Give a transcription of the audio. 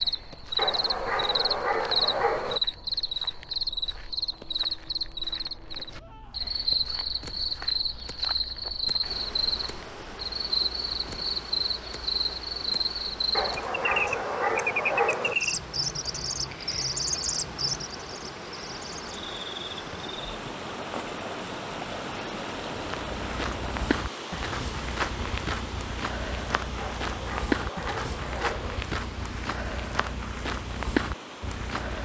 (no speech)